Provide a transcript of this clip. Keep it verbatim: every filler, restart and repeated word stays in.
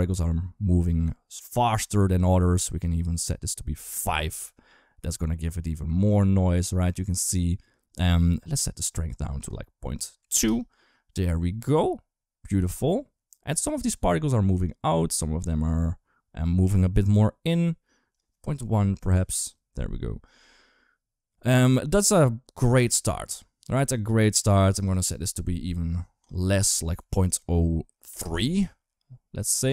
Dragos are moving faster than others. We can even set this to be five. That's going to give it even more noise, right? You can see, um, let's set the strength down to like zero point two. There we go. Beautiful. And some of these particles are moving out. Some of them are um, moving a bit more in. zero point one perhaps. There we go. Um, that's a great start, right? A great start. I'm going to set this to be even less, like zero point zero three, let's say.